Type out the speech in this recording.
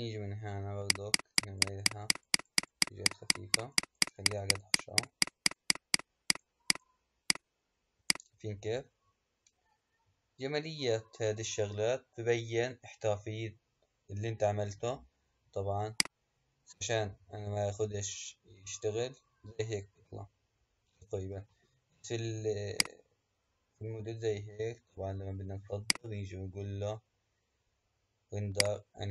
نيجي من هنا برضك نعملها حاجات خفيفة، خليها قد عالشعر. شايفين كيف؟ جمالية هذه الشغلات تبين احترافية اللي انت عملته. طبعا عشان انا ما ياخدش يشتغل زي هيك بيطلع تقريبا في الموديل زي هيك. طبعا لما بدنا نفضل نيجي ونقول له رندر